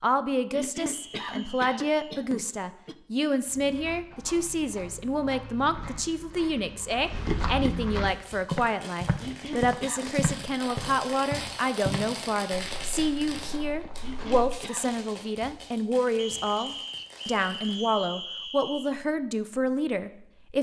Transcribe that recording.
I'll be Augustus, and Pelagia Augusta. You and Smid here, the two Caesars, and we'll make the monk the chief of the eunuchs, eh? Anything you like for a quiet life. But up this accursed kennel of hot water, I go no farther. See you here, Wolf, the son of Elvita, and warriors all, down and wallow. What will the herd do for a leader?